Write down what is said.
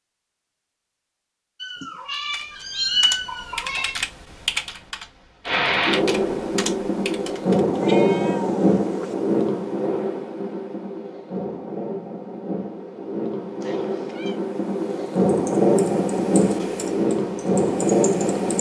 (no speech)